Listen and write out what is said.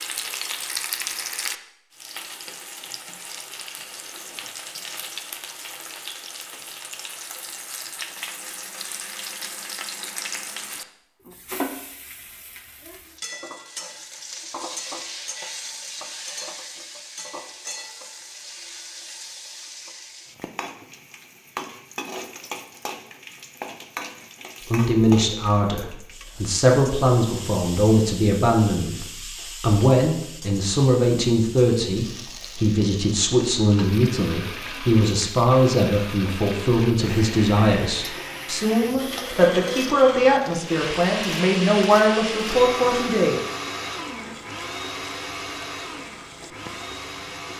Undiminished ardour, and several plans were formed only to be abandoned. And when, in the summer of 1830, he visited Switzerland and Italy, he was as far as ever from the fulfilment of his desires. Soon, that the keeper of the atmosphere plant had made no wireless report for today.